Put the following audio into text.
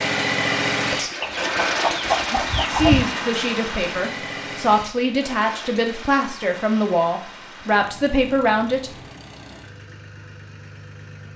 seized the sheet of paper, softly detached a bit of plaster from the wall, wrapped the paper round it,